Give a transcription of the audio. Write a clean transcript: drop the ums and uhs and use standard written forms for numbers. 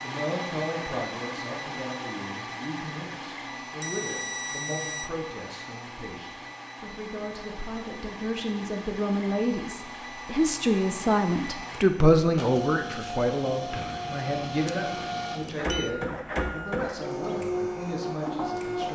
No poem projects up and down the years leave him in, and with it the modern protest on occasion. With regard to the private diversions of the Roman ladies, history is silent. After puzzling over it for quite a long time, I had to give it up, which I did, nevertheless unwillingly, inasmuch as the construction